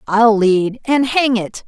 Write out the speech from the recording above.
I'll lead, and hang it!